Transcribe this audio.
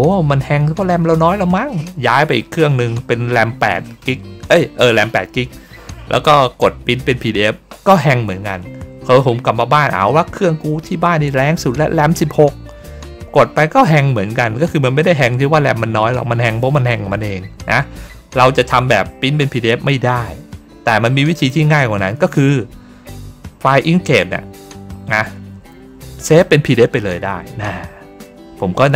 โอ้มันแฮงเพราะแรมเราน้อยแล้วมั้งย้ายไปอีกเครื่องหนึ่งเป็นแรม8 กิกแรม8 กิกแล้วก็กดปริ้นเป็น PDF ก็แฮงเหมือนกันผมกลับมาบ้านเอาว่าเครื่องกูที่บ้านนี่แรงสุดและแรม16กดไปก็แฮงเหมือนกันก็คือมันไม่ได้แฮงที่ว่าแรมมันน้อยหรอกมันแฮงเพราะมันแฮงมันเองนะเราจะทำแบบปริ้นเป็น PDF ไม่ได้แต่มันมีวิธีที่ง่ายกว่านั้นก็คือไฟล์ Inkscape เนี่ยนะเซฟเป็น PDF ไปเลยได้นะผมก็